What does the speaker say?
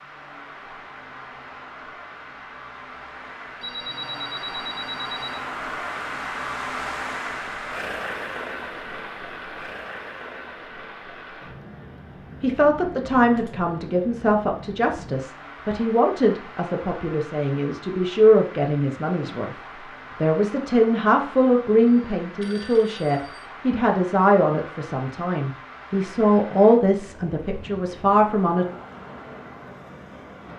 He felt that the time had come to give himself up to justice, but he wanted, as the popular saying is, to be sure of getting his money's worth. There was the tin half full of green paint in the tool shed. He'd had his eye on it for some time. He saw all this, and the picture was far from on it.